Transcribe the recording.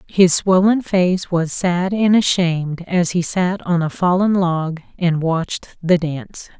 His swollen face was sad and ashamed as he sat on a fallen log and watched the dance.